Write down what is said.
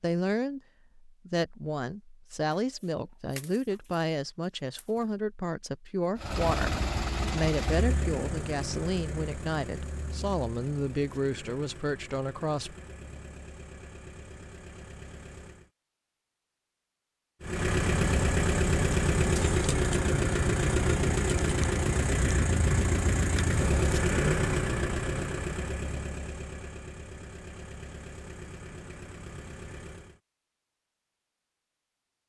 They learned that 1. Sally's milk, diluted by as much as 400 parts of pure water, made a better fuel than gasoline when ignited. Solomon, the big rooster, was perched on a cross